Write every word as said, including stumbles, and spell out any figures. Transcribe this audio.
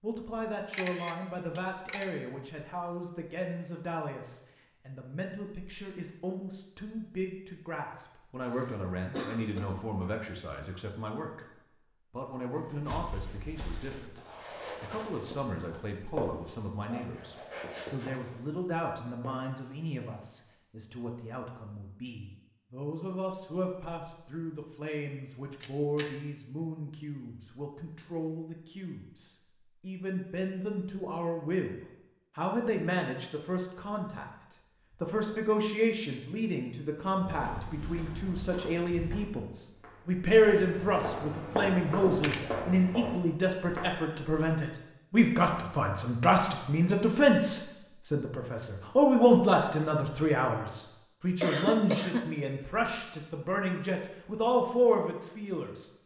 Multiply that shoreline by the vast area which had housed the Gens of Dalius, and the mental picture is almost too big to grasp. When I worked on a ranch, I needed no form of exercise except my work. But when I worked in an office, the case was different. A couple of summers I played polo with some of my neighbors. Though there was little doubt in the minds of any of us as to what the outcome would be. Those of us who have passed through the flames which bore these moon cubes will control the cubes, even bend them to our will. How had they managed the first contact? The first negotiations leading to the compact between two such alien peoples? We parried and thrust with the flaming hoses in an equally desperate effort to prevent it. "We've got to find some drastic means of defense," said the professor, "or we won't last another three hours." The creature lunged at me and threshed at the burning jet with all four of its feelers.